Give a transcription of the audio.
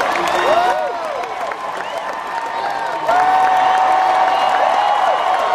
(no speech)